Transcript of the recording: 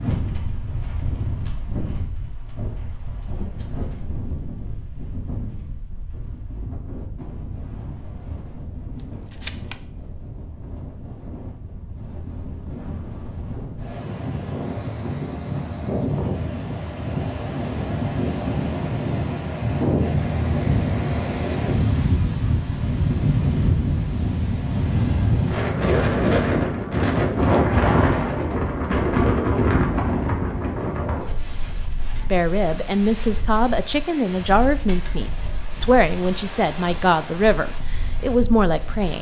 Spare rib, and Mrs. Cobb a chicken and a jar of mincemeat, swearing when she said, "My God, the river!" It was more like praying.